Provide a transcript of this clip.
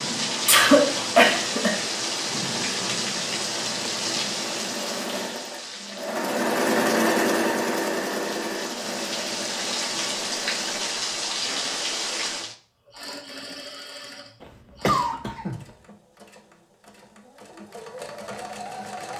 (no speech)